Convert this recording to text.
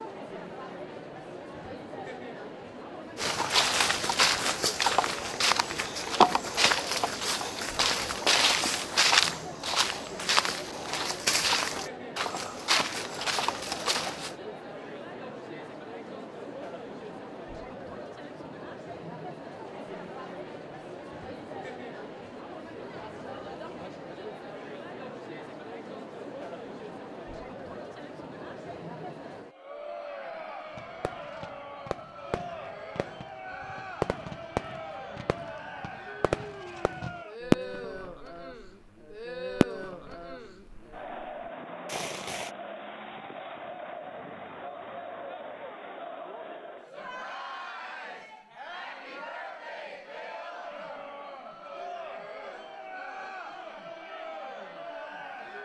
(no speech)